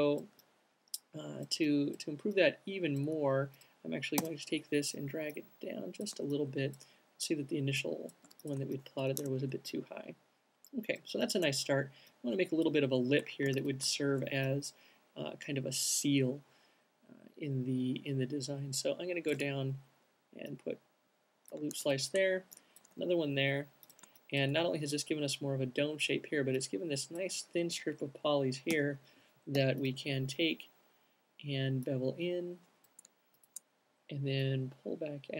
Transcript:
to improve that even more, I'm actually going to take this and drag it down just a little bit. See that the initial one that we plotted there was a bit too high. Okay, so that's a nice start. I want to make a little bit of a lip here that would serve as kind of a seal in the design. So I'm going to go down and put a loop slice there, another one there, and not only has this given us more of a dome shape here, but it's given this nice thin strip of polys here that we can take and bevel in and then pull back